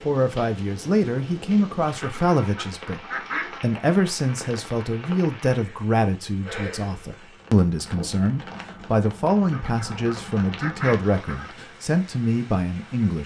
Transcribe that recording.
4 or 5 years later, he came across Rafalovich's book, and ever since has felt a real debt of gratitude to its author. England is concerned by the following passages from a detailed record sent to me by an English